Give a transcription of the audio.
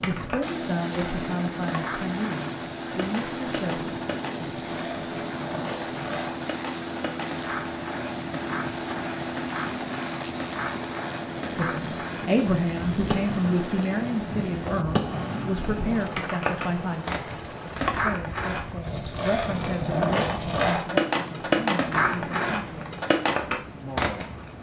The spring sun was personified as Camille, the Easter servant. Abraham, who came from the Sumerian city of Ur, was prepared to sacrifice Isaac. First, reference has been made to the fact that the same name is interchangeable. Moral: